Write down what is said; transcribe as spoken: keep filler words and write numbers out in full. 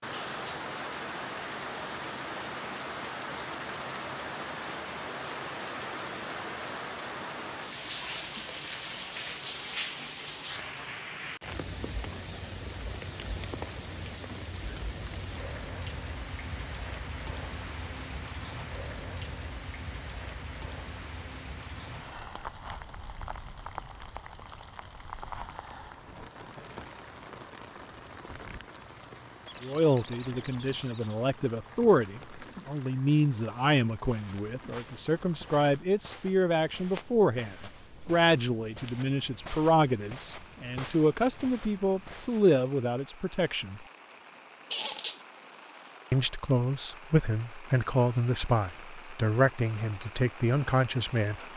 Loyalty to the condition of an elective authority only means that I am acquainted with, or to circumscribe its sphere of action beforehand, gradually to diminish its prerogatives, and to accustom the people to live without its protection. Changed clothes with him and called in the spy, directing him to take the unconscious man